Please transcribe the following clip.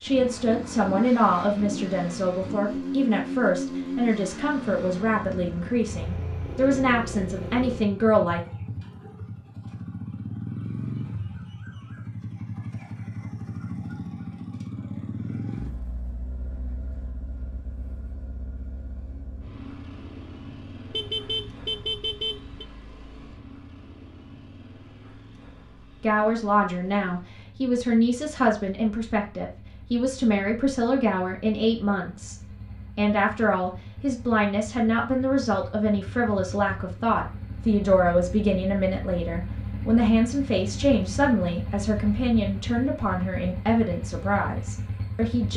She had stood somewhat in awe of Mr. Dennis Oglethorpe, even at first, and her discomfort was rapidly increasing. There was an absence of anything girl-like. Gower's lodger now. He was her niece's husband in perspective. He was to marry Priscilla Gower in 8 months. And after all, his blindness had not been the result of any frivolous lack of thought, Theodora was beginning a minute later, when the handsome face changed suddenly as her companion turned upon her in evident surprise.